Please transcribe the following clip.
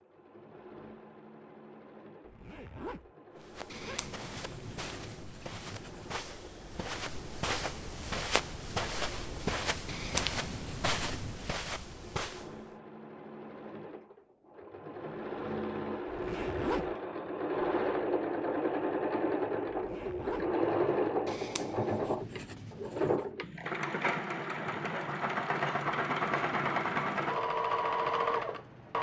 (no speech)